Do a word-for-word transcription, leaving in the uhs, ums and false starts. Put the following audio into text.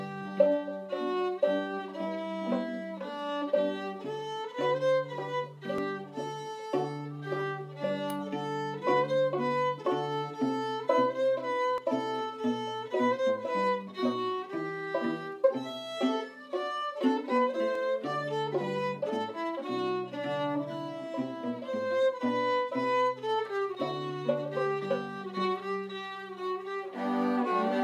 (no speech)